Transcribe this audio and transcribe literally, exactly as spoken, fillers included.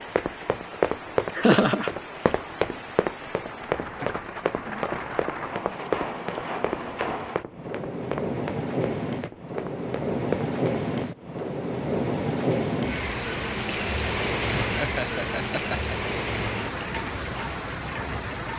(no speech)